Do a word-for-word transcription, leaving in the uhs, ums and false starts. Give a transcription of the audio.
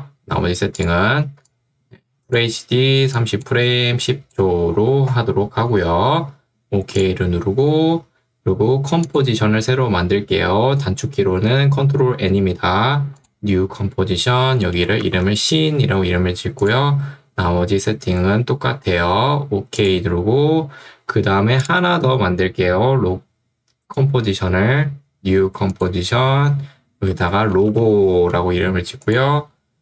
나머지 세팅은 에이치디 삼십 프레임 십 초로 하도록 하고요. 오케이를 누르고 그리고 컴포지션을 새로 만들게요. 단축키로는 컨트롤 N입니다. 뉴 컴포지션 여기를 이름을 씬이라고 이름을 짓고요. 나머지 세팅은 똑같아요. 오케이 누르고 그 다음에 하나 더 만들게요. 로 컴포지션을 뉴 컴포지션 여기다가 로고라고 이름을 짓고요.